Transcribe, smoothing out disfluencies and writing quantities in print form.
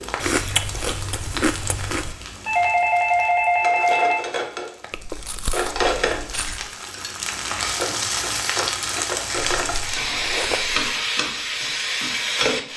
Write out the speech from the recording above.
(no speech)